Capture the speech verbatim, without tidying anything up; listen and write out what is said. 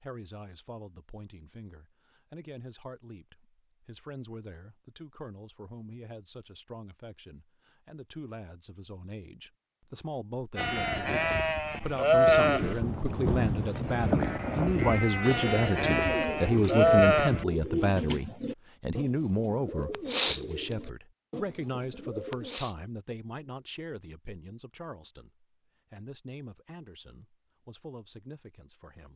Harry's eyes followed the pointing finger, and again his heart leaped. His friends were there, the two colonels for whom he had such a strong affection, and the two lads of his own age. The small boat that he had put out from Sumter and quickly landed at the battery. He knew by his rigid attitude that he was looking intently at the battery, and he knew, moreover, that it was Shepard. He recognized for the first time that they might not share the opinions of Charleston, and this name of Anderson was full of significance for him.